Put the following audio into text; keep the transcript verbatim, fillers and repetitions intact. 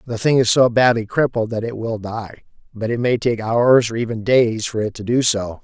The thing is so badly crippled that it will die, but it may take hours or even days for it to do so.